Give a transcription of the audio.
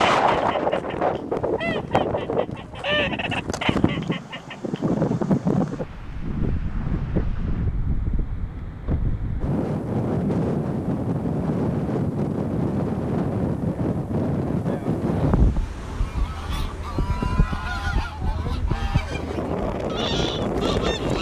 (no speech)